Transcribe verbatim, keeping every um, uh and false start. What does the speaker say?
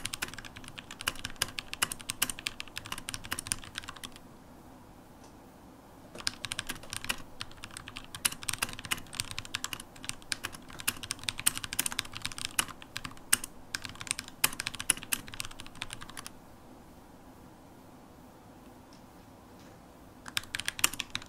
(no speech)